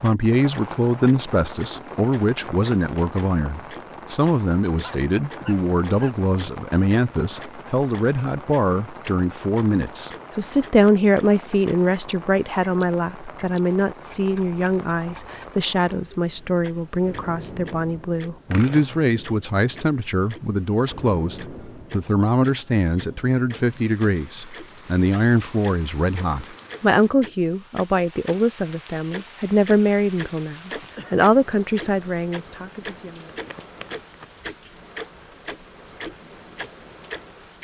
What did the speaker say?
Pompiers were clothed in asbestos, over which was a network of iron. Some of them, it was stated, who wore double gloves of amianthus, held a red-hot bar during 4 minutes. So sit down here at my feet and rest your bright head on my lap, that I may not see in your young eyes the shadows my story will bring across their bonny blue. When it is raised to its highest temperature, with the doors closed, the thermometer stands at 350 degrees, and the iron floor is red hot. My Uncle Hugh, albeit the oldest of the family, had never married until now, and all the countryside rang with talk of his young life.